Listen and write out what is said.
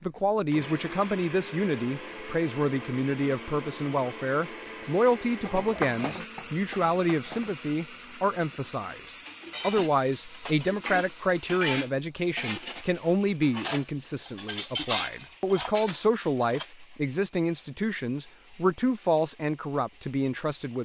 The qualities which accompany this unity, praiseworthy community of purpose and welfare, loyalty to public ends, mutuality of sympathy, are emphasized. Otherwise, a democratic criterion of education can only be inconsistently applied. What was called social life, existing institutions, were too false and corrupt to be entrusted with